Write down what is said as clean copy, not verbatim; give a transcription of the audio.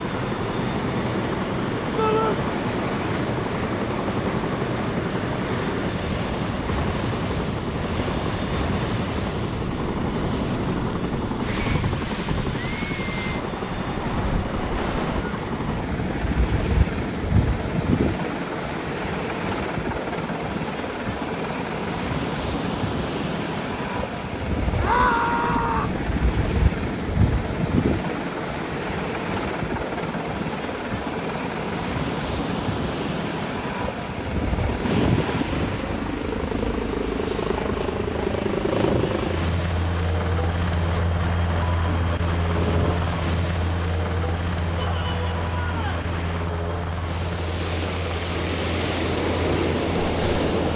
(no speech)